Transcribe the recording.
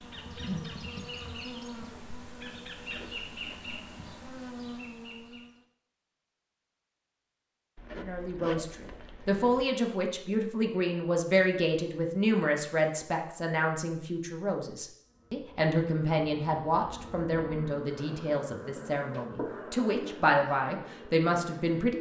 An early rose tree, the foliage of which, beautifully green, was variegated with numerous red specks announcing future roses. And her companion had watched from their window the details of this ceremony, to which, by the by, they must have been pretty